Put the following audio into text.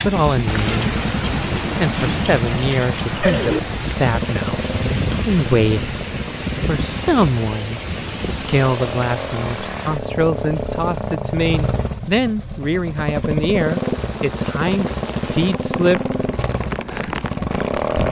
but all in vain. And for 7 years, the princess had sat now and waited for someone to scale the glass moat. Australian tossed its mane, then, rearing high up in the air, its hind feet slipped